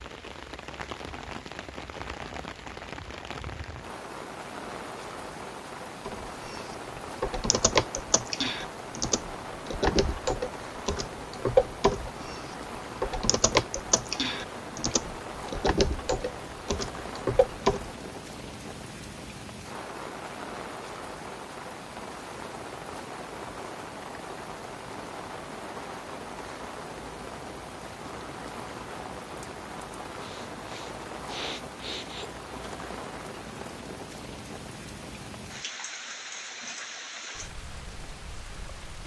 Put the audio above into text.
(no speech)